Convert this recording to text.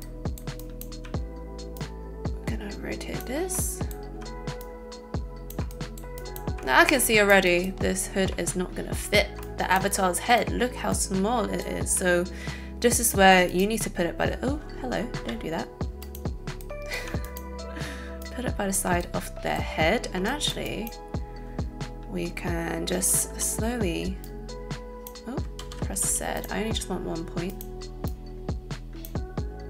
I'm gonna rotate this. Now I can see already this hood is not gonna fit the avatar's head. Look how small it is. So this is where you need to put it by the, oh, hello, don't do that. Put it by the side of their head, and actually we can just slowly, oh, press Z. I only just want 1 point.